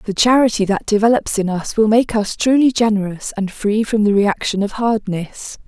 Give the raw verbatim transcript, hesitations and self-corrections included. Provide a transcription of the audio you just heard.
The charity that develops in us will make us truly generous and free from the reaction of hardness.